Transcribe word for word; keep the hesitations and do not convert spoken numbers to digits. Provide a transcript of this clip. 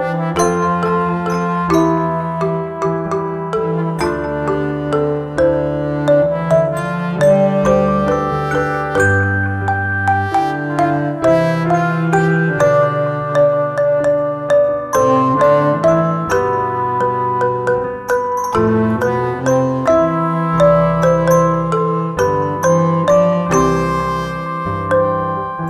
(no speech)